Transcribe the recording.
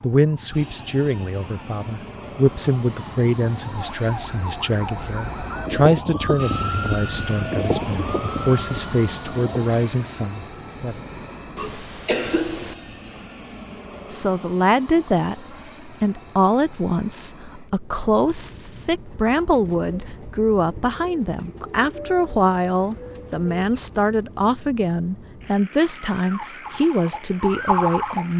The wind sweeps jeeringly over father, whips him with the frayed ends of his dress and his jagged hair, tries to turn him where he lies stark on his bed, or force his face toward the rising sun. Never. So the lad did that, and all at once a close, thick bramble wood grew up behind them. After a while, the man started off again, and this time he was to be away a